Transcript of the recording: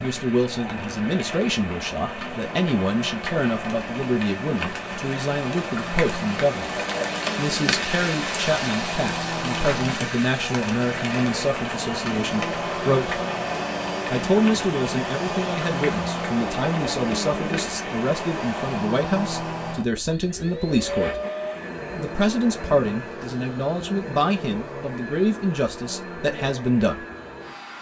Mr. Wilson and his administration were shocked that anyone should care enough about the liberty of women to resign a lucrative post in the government. Mrs. Carrie Chapman Cass, the president of the National American Woman Suffrage Association, wrote, "I told Mr. Wilson everything I had witnessed from the time we saw the suffragists arrested in front of the White House to their sentence in the police court. The president's pardon is an acknowledgment by him of the grave injustice that has been done."